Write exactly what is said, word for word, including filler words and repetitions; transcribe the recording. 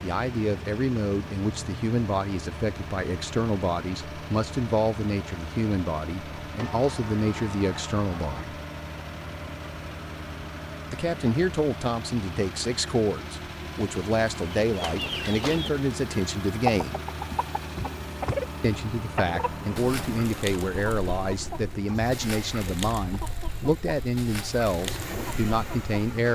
The idea of every mode in which the human body is affected by external bodies must involve the nature of the human body and also the nature of the external body. The captain here told Thompson to take six chords, which would last till daylight, and again turned his attention to the game. Attention to the fact, in order to indicate where error lies, that the imagination of the mind, looked at in themselves, do not contain error.